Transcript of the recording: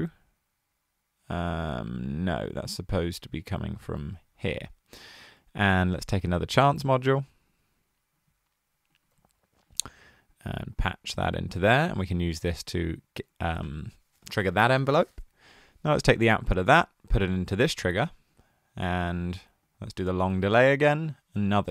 No, that's supposed to be coming from here. And let's take another chance module and patch that into there, and we can use this to trigger that envelope. Now let's take the output of that, put it into this trigger, and let's do the long delay again, another